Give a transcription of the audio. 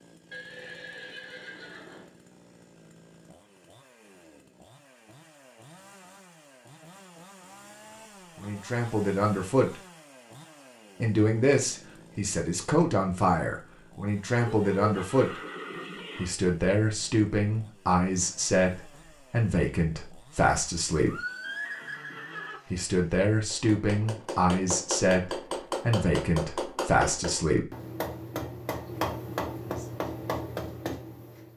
He trampled it underfoot. In doing this, he set his coat on fire. When he trampled it underfoot, he stood there, stooping, eyes set and vacant, fast asleep. He stood there, stooping, eyes set and vacant, fast asleep.